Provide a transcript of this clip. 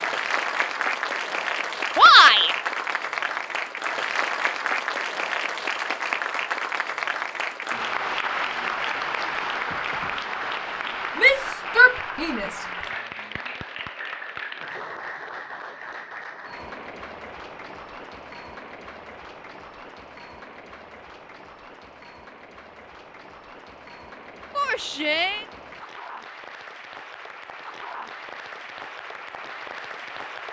Why? Mr. Penis. Poor Shane.